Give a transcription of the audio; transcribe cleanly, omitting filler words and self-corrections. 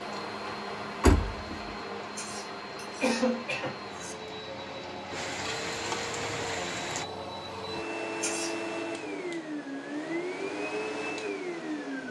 (no speech)